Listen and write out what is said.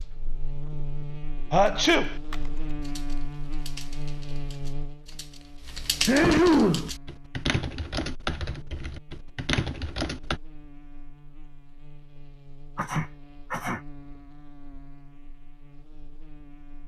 2.